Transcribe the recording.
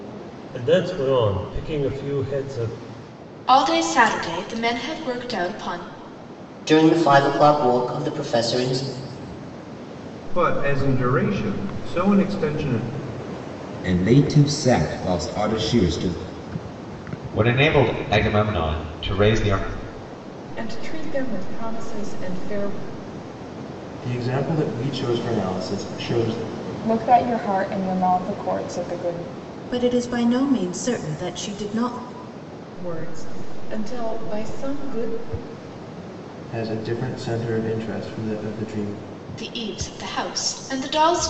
And thence went on, picking a few heads of... All day Saturday, the men had worked out upon... During the 5 o'clock walk of the professor and his... But as in duration, so in extension of... And they two sat whilst Ardashir stood. What enabled Agamemnon to raise the army and to treat them with promises and fair. The example that we chose for analysis shows. Look that your heart and your mouth accord, said the good. But it is by no means certain that she did not. Words, until by some good has a different center of interest from that of the dream. The eaves of the house and the dolls.